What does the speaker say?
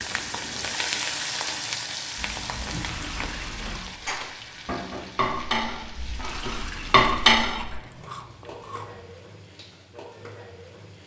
(no speech)